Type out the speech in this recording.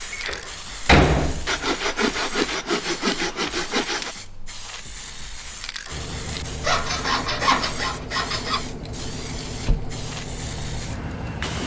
(no speech)